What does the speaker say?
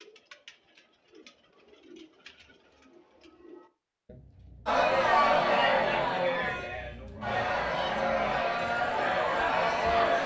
(no speech)